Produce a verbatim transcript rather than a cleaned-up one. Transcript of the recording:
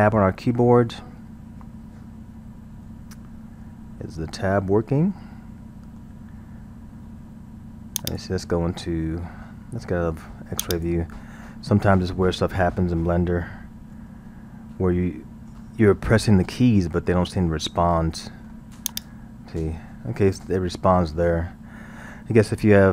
tab on our keyboard. Is the tab working? Let's, let's go into, let's get out of X-ray view. Sometimes it's where stuff happens in Blender, where you you're pressing the keys but they don't seem to respond. See, okay, it responds there. I guess if you have